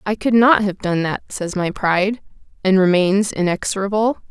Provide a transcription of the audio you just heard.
I could not have done that, says my pride, and remains inexorable.